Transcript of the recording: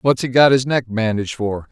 What's he got his neck bandaged for?